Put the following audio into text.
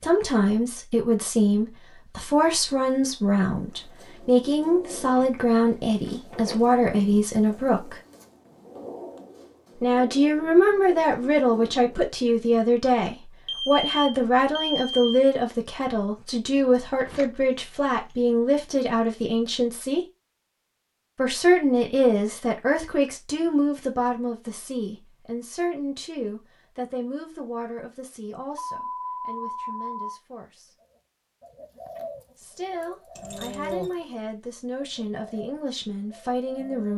Sometimes, it would seem, the force runs round, making the solid ground eddy as water eddies in a brook. Now, do you remember that riddle which I put to you the other day? What had the rattling of the lid of the kettle to do with Hartford Bridge Flat being lifted out of the ancient sea? For certain it is that earthquakes do move the bottom of the sea, and certain, too, that they move the water of the sea also, and with tremendous force. Still, I had in my head this notion of the Englishmen fighting in the room